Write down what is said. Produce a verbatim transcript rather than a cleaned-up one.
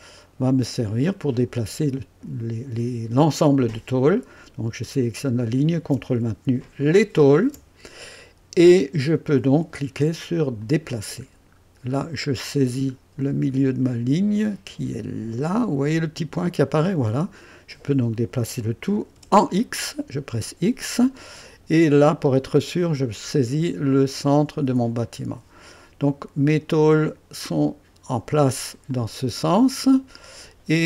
va me servir pour déplacer l'ensemble de tôles. Donc je sélectionne la ligne, contrôle maintenu, les tôles, et je peux donc cliquer sur déplacer. Là, je saisis le milieu de ma ligne qui est là. Vous voyez le petit point qui apparaît, voilà. Je peux donc déplacer le tout en X, je presse X, et là, pour être sûr, je saisis le centre de mon bâtiment. Donc mes tôles sont en place dans ce sens,